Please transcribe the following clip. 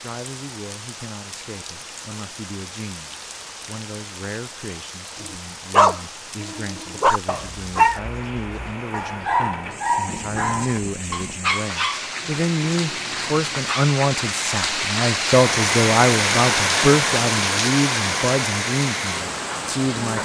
Strive as he will, he cannot escape it, unless he be a genius. One of those rare creations of whom is granted the privilege of doing entirely new and original things in entirely new and original way. Within me forced an unwanted sap, and I felt as though I were about to burst out into leaves and buds and green things. Soothed my